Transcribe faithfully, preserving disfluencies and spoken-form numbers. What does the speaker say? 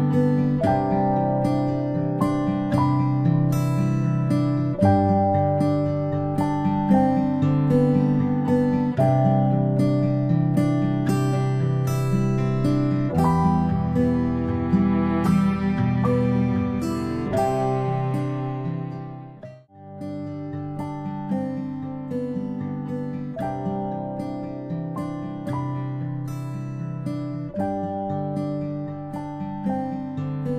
(no speech)